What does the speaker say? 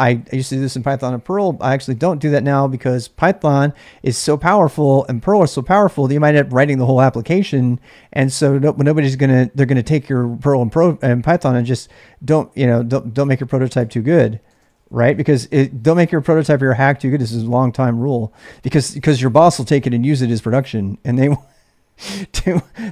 I used to do this in Python and Perl. I actually don't do that now because Python is so powerful and Perl is so powerful that you might end up writing the whole application. And so nobody's they're gonna take your Perl and Python and just don't make your prototype too good, right? Because don't make your prototype or your hack too good. This is a long time rule because your boss will take it and use it as production, and they